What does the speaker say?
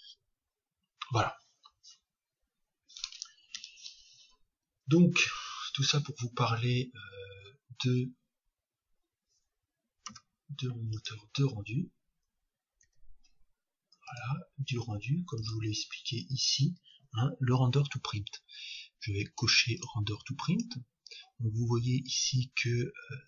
Voilà. Donc, tout ça pour vous parler de mon moteur de rendu. Voilà, du rendu, comme je vous l'ai expliqué ici, hein, le render to print. Je vais cocher render to print. Donc vous voyez ici que